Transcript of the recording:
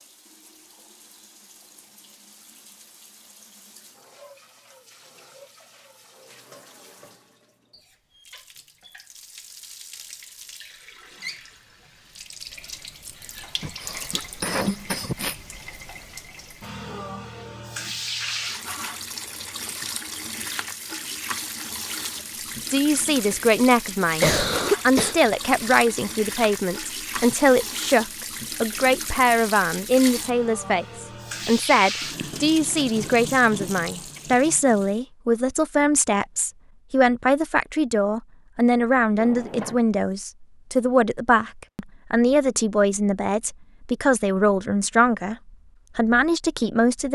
Do you see this great neck of mine? And still it kept rising through the pavement, until it shook a great pair of arms in the tailor's face, and said, "Do you see these great arms of mine?" Very slowly, with little firm steps, he went by the factory door, and then around under its windows, to the wood at the back, and the other two boys in the bed, because they were older and stronger, had managed to keep most of